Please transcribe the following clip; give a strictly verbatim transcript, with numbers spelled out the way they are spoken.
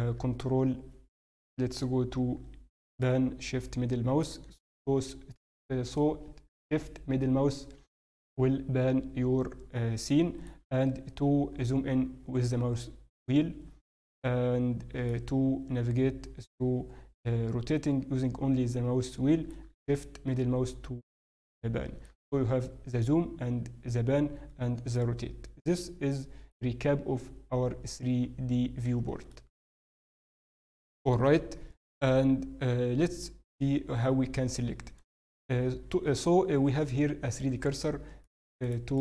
control, let's go to then shift middle mouse. So, uh, so shift middle mouse will pan your uh, scene, and to zoom in with the mouse wheel, and uh, to navigate through uh, rotating using only the mouse wheel, shift middle mouse to the pan. So you have the zoom and the pan and the rotate. This is recap of our three D viewport. All right, and uh, let's see how we can select. Uh, to, uh, so uh, we have here a three D cursor uh, to